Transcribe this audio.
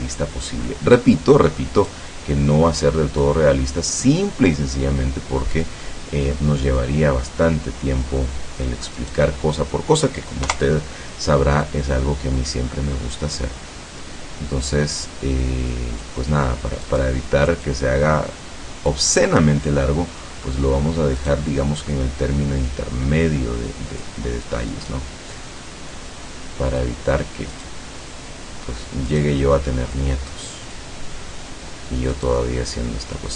realista posible. Repito que no va a ser del todo realista, simple y sencillamente porque nos llevaría bastante tiempo el explicar cosa por cosa, que como usted sabrá es algo que a mí siempre me gusta hacer. Entonces pues nada, para evitar que se haga obscenamente largo, pues lo vamos a dejar, digamos que en el término intermedio de detalles, ¿no? Para evitar que pues llegue yo a tener nietos y yo todavía haciendo esta cuestión.